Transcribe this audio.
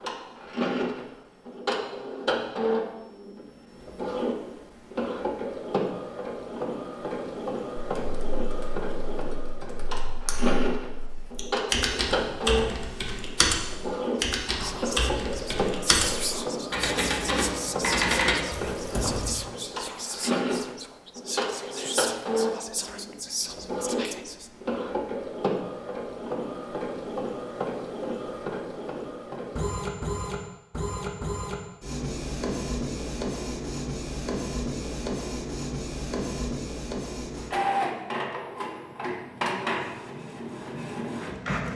(no speech)